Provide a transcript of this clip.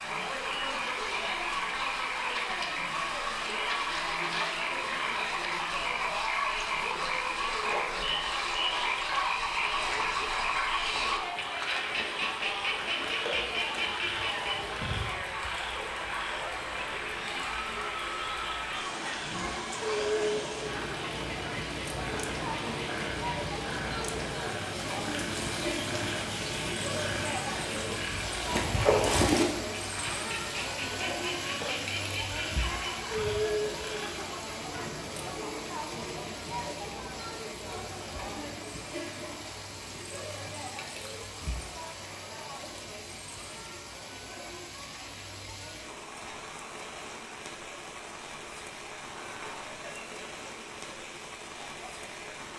(no speech)